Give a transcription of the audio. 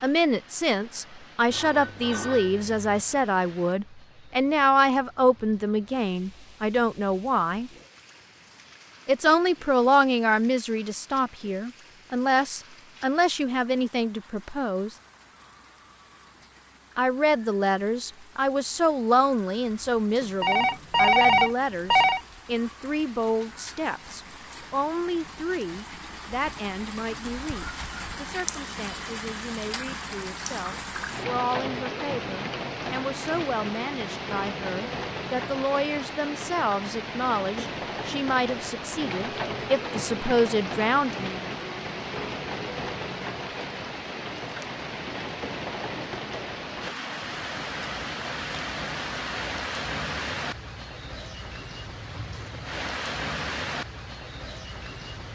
A minute since, I shut up these leaves as I said I would, and now I have opened them again, I don't know why. It's only prolonging our misery to stop here, unless you have anything to propose." I read the letters. I was so lonely and so miserable. I read the letters in 3 bold steps. Only 3. That end might be reached. The circumstances, as you may read for yourself, were all in her favor, and were so well managed by her that the lawyers themselves acknowledged she might have succeeded if the supposed drowned man